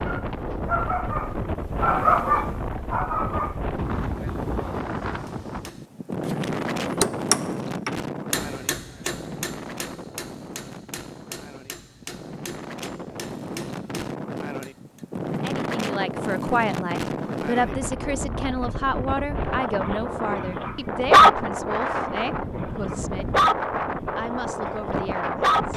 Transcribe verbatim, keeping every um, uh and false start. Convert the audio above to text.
Like for a quiet life, but up this accursed kennel of hot water, I go no farther. Keep there, Prince Wolf, eh? Quoth Smid. I must look over the arrowheads.